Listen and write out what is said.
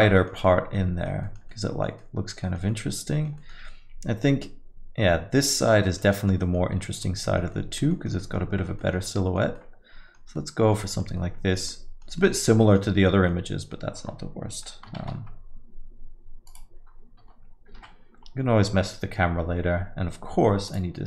wider part in there because it like looks kind of interesting. I think, yeah, this side is definitely the more interesting side of the two because it's got a bit of a better silhouette. So let's go for something like this. It's a bit similar to the other images, but that's not the worst. You can always mess with the camera later. And of course, I need to